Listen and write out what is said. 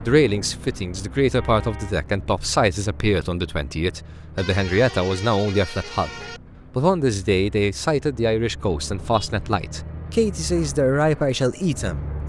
The railings, fittings, the greater part of the deck and top sizes appeared on the 20th, and the Henrietta was now only a flat hull. But on this day they sighted the Irish coast and Fastnet Light. Katie says the ripe I shall eat them.